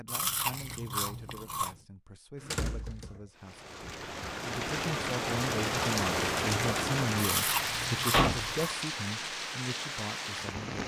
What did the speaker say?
At last Simon gave way to the request and persuasive eloquence of his housekeeper. He took himself one day to the market and had some meal, which he thought would just suit him, and which he bought for 7 gold